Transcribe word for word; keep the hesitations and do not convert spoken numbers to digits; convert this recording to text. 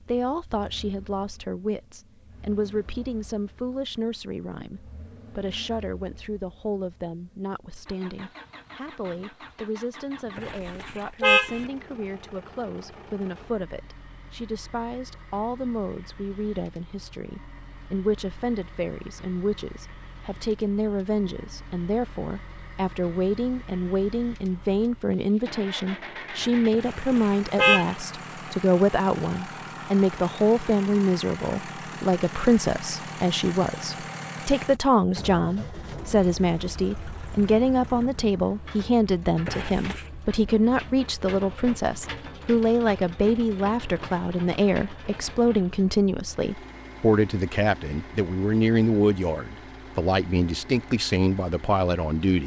They all thought she had lost her wits, and was repeating some foolish nursery rhyme, but a shudder went through the whole of them notwithstanding. Happily the resistance of the air brought her ascending career to a close within a foot of it. She despised all the modes we read of in history, in which offended fairies and witches have taken their revenges, and therefore, after waiting and waiting in vain for an invitation, she made up her mind at last to go without one, and make the whole family miserable, like a princess as she was. "Take the tongs, John," said his Majesty, and getting up on the table he handed them to him. But he could not reach the little princess, who lay like a baby laughter cloud in the air, exploding continuously. Reported to the captain that we were nearing the wood yard, the light being distinctly seen by the pilot on duty.